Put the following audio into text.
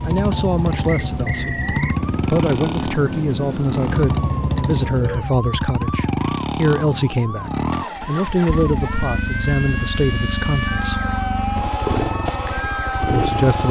I now saw much less of Elsie, but I went with Turkey as often as I could to visit her at her father's cottage. Here Elsie came back, and lifting the lid of the pot, examined the state of its contents. You suggested